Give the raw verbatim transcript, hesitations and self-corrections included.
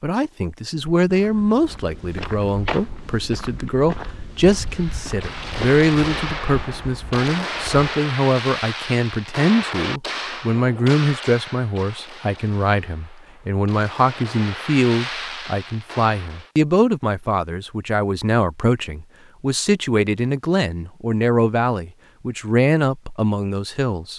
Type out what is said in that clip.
But I think this is where they are most likely to grow, Uncle, persisted the girl. Just consider. Very little to the purpose, Miss Vernon. Something, however, I can pretend to. When my groom has dressed my horse, I can ride him. And when my hawk is in the field, I can fly him. The abode of my fathers, which I was now approaching, was situated in a glen or narrow valley, which ran up among those hills.